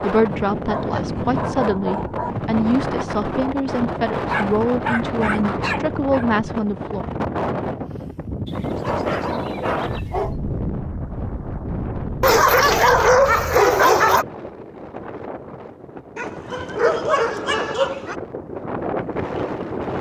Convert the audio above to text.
The bird dropped at last quite suddenly, and used its soft fingers and feathers to roll into an inextricable mass on the floor.